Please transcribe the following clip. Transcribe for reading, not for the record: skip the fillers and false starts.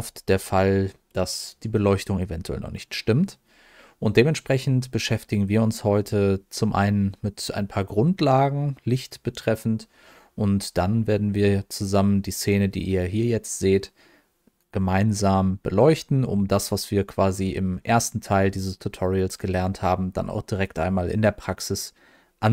oft der Fall, dass die Beleuchtung eventuell noch nicht stimmt. Und dementsprechend beschäftigen wir uns heute zum einen mit ein paar Grundlagen, Licht betreffend, und dann werden wir zusammen die Szene, die ihr hier jetzt seht, gemeinsam beleuchten, um das, was wir quasi im ersten Teil dieses Tutorials gelernt haben, dann auch direkt einmal in der Praxis